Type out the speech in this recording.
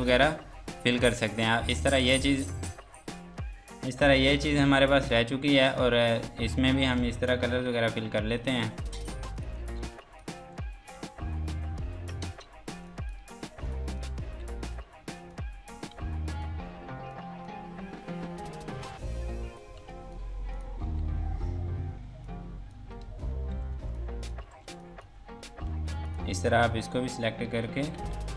वगैरह फिल कर सकते हैं आप। इस तरह ये चीज़ हमारे पास रह चुकी है और इसमें भी हम इस तरह कलर्स वगैरह फिल कर लेते हैं। इस तरह आप इसको भी सिलेक्ट करके